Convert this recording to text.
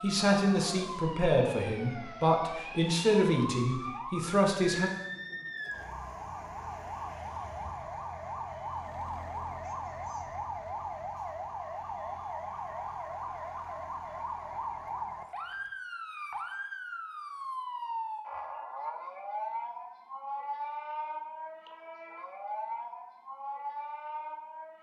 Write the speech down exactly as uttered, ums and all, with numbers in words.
He sat in the seat prepared for him, but instead of eating, he thrust his hand...